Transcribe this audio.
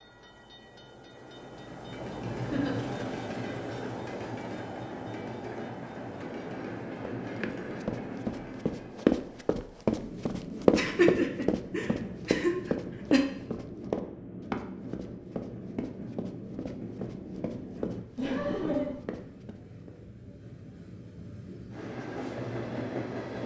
(no speech)